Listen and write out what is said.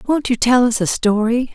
Won't you tell us a story?